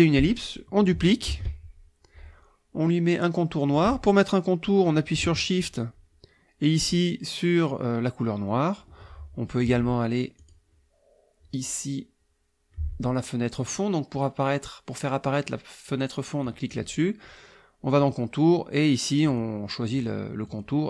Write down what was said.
une ellipse, on duplique, on lui met un contour noir. Pour mettre un contour, on appuie sur Shift, et ici sur la couleur noire. On peut également aller ici dans la fenêtre fond, donc pour faire apparaître la fenêtre fond, on clique là-dessus. On va dans contour, et ici on choisit le contour